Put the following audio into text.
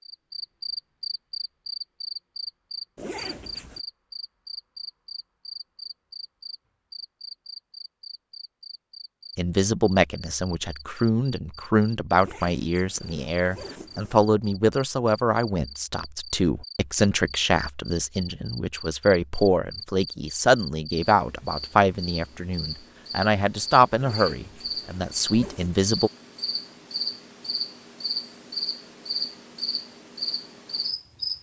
Invisible mechanism which had crooned and crooned about my ears in the air and followed me whithersoever I went stopped too. Eccentric shaft of this engine, which was very poor and flaky, suddenly gave out about 5 in the afternoon, and I had to stop in a hurry, and that sweet invisible